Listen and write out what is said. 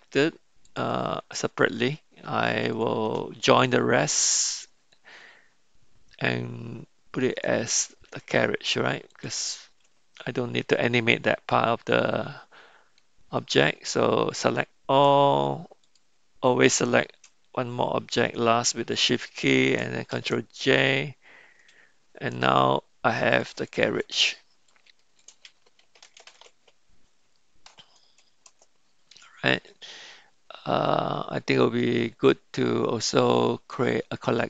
it separately. I will join the rest and put it as the carriage, right? Because I don't need to animate that part of the object. So select all, always select one more object last with the Shift key and then Control J. And now I have the carriage. Right. I think it will be good to also create a collection